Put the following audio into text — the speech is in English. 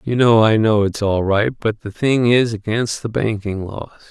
You know, I know it's all right, but the thing is against the banking laws.